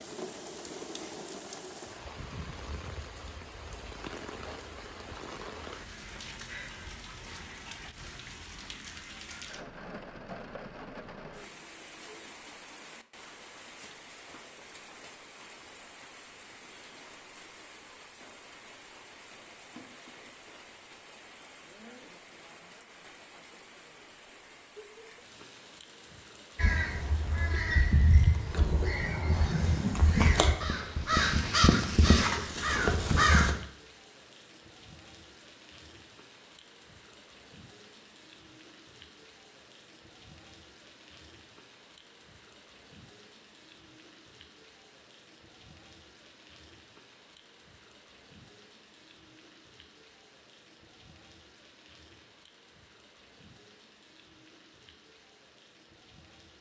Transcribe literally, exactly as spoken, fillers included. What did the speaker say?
(no speech)